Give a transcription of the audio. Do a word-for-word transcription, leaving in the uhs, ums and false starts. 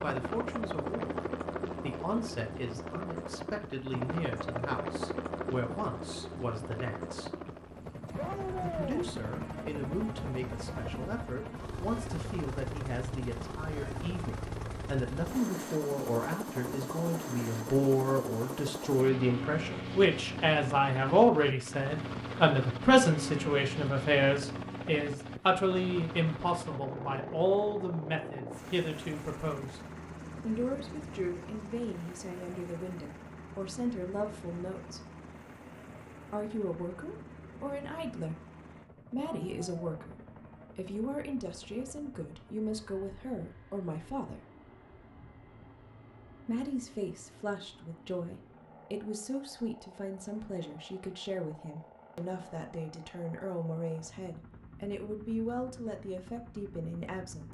By the fortunes of war, the onset is unexpectedly near to the house, where once was the dance. The producer, in a mood to make a special effort, wants to feel that he has the entire evening, and that nothing before or after is going to be a bore or destroy the impression. Which, as I have already said, under the present situation of affairs, is utterly impossible by all the methods hitherto proposed. When Doris withdrew, in vain he sang under the window, or sent her loveful notes. Are you a worker or an idler? Maddie is a worker. If you are industrious and good, you must go with her or my father. Maddie's face flushed with joy. It was so sweet to find some pleasure she could share with him. Enough that day to turn Earl Moray's head, and it would be well to let the effect deepen in absence.